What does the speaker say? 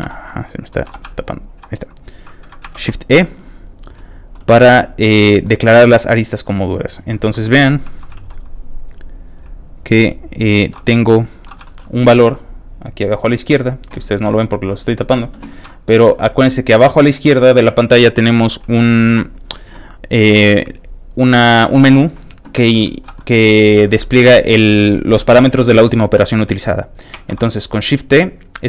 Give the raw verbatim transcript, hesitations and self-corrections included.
Ajá, se me está tapando. Ahí está. Shift E para eh, declarar las aristas como duras. Entonces vean que eh, tengo un valor aquí abajo a la izquierda, que ustedes no lo ven porque lo estoy tapando, pero acuérdense que abajo a la izquierda de la pantalla tenemos un, eh, una, un menú que, que despliega el, los parámetros de la última operación utilizada. Entonces con Shift T